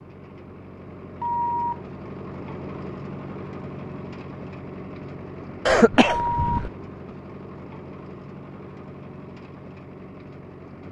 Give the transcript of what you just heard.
(no speech)